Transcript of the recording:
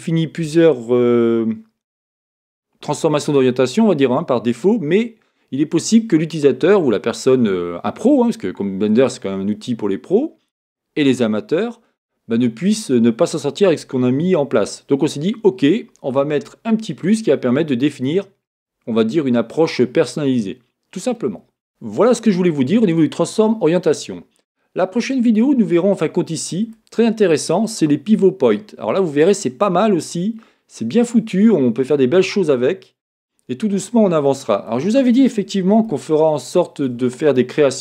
fini plusieurs transformations d'orientation, on va dire, par défaut, mais il est possible que l'utilisateur ou la personne, un pro, parce que comme Blender c'est quand même un outil pour les pros, et les amateurs, ne puissent ne pas s'en sortir avec ce qu'on a mis en place. Donc on s'est dit, ok, on va mettre un petit plus qui va permettre de définir, on va dire, une approche personnalisée, tout simplement. Voilà ce que je voulais vous dire au niveau du transform orientation. La prochaine vidéo, nous verrons en fin de compte ici, très intéressant, c'est les pivot points. Alors là, vous verrez, c'est pas mal aussi, c'est bien foutu, on peut faire des belles choses avec, et tout doucement, on avancera. Alors je vous avais dit effectivement qu'on fera en sorte de faire des créations